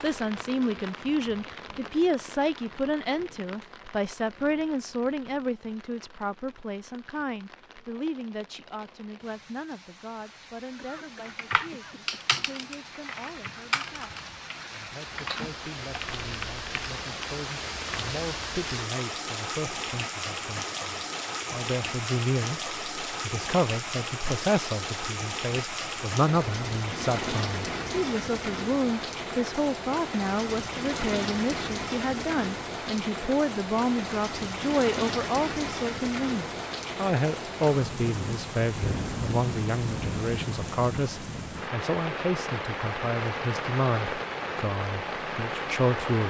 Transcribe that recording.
This unseemly confusion Hippia's Psyche put an end to by separating and sorting everything to its proper place and kind, believing that she ought to neglect none of the gods, but endeavored by her piety to engage them all in her behalf. Had the choice been left to me, I could not have chosen a more fitting mate for the first princess of Glyndebourne. I therefore drew near, and discovered that the possessor of the pleasing face was none other than Sappho. Heedless of his wound, his whole thought now was to repair the mischief he had done, and he poured the balmy drops of joy over all her silken ringlets. I had always been his favorite among the younger generations of courtiers, and so I hastened to comply with his demand, God show true